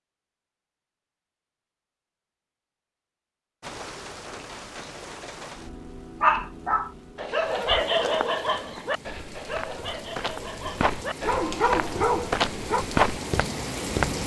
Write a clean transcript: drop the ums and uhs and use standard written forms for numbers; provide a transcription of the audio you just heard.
(no speech)